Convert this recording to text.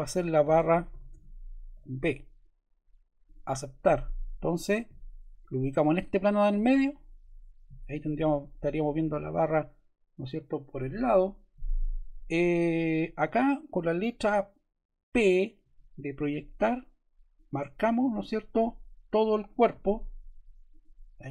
va a ser la barra B, aceptar. Entonces lo ubicamos en este plano del medio, ahí estaríamos viendo la barra, ¿no es cierto?, por el lado. Acá con la letra P de proyectar marcamos, ¿no es cierto?, todo el cuerpo.